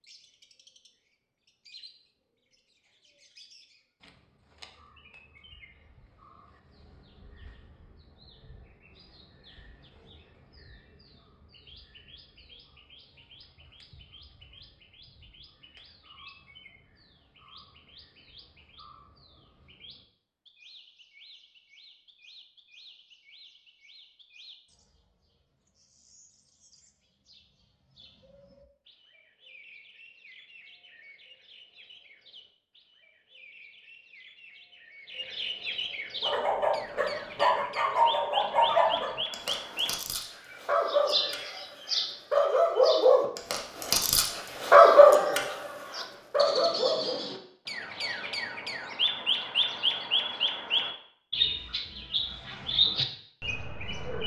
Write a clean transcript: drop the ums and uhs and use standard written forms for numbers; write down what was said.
(no speech)